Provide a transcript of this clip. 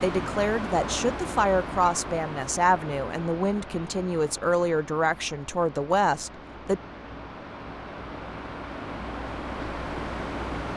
They declared that should the fire cross Van Ness Avenue and the wind continue its earlier direction toward the west,